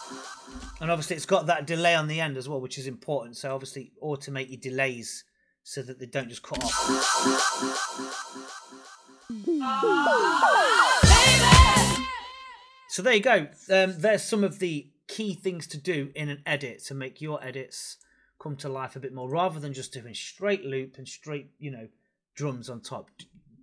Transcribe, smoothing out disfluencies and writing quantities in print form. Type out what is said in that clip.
And obviously it's got that delay on the end as well, which is important. So obviously automate your delays so that they don't just cut off. So there you go. There's some of the key things to do in an edit to make your edits come to life a bit more, rather than just doing straight loop and straight, you know, drums on top.